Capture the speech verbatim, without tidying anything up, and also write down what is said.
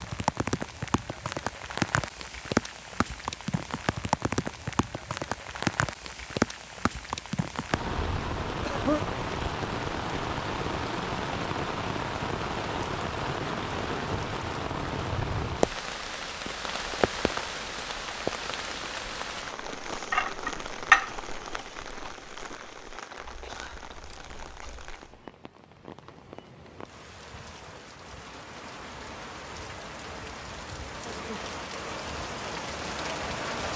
(no speech)